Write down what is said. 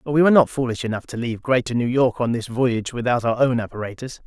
But we were not foolish enough to leave Greater New York on this voyage without our own apparatus.